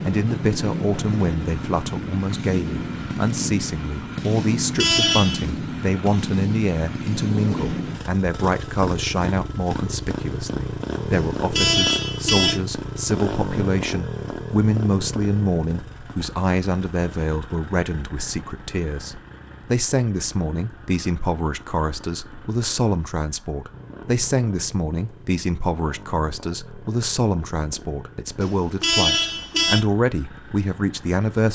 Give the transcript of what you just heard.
and in the bitter autumn wind they flutter almost gaily, unceasingly, all these strips of bunting, they wanton in the air, intermingle, and their bright colours shine out more conspicuously. There were officers, soldiers, civil population, women mostly in mourning, whose eyes under their veils were reddened with secret tears. They sang this morning, these impoverished choristers, with a solemn transport. They sang this morning, these impoverished choristers, with a solemn transport, its bewildered flight. And already we have reached the anniversary